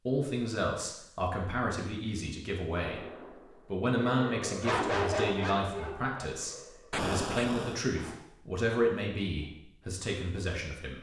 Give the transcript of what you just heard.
All things else are comparatively easy to give away. But when a man makes a gift of his daily life and practice, it is plain that the truth, whatever it may be, has taken possession of him.